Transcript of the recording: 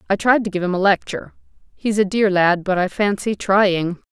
I tried to give him a lecture. He's a dear lad, but I fancy trying.